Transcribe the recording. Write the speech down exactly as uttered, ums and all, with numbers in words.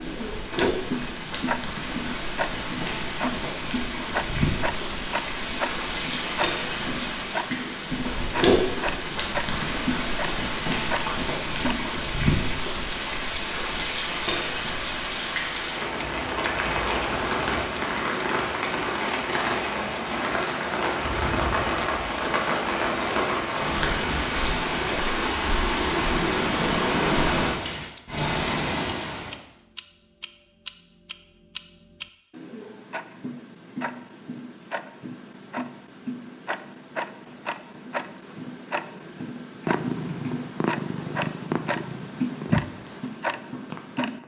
(no speech)